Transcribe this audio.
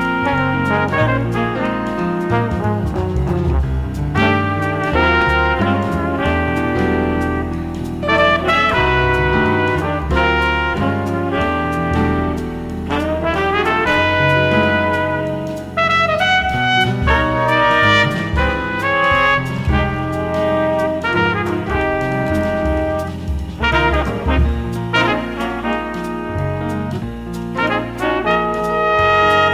(no speech)